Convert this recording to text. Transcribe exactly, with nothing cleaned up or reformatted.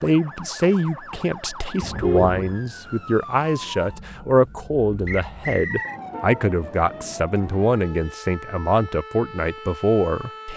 They say you can't taste wines with your eyes shut or a cold in the head. I could have got seven to one against Saint Amant a fortnight before.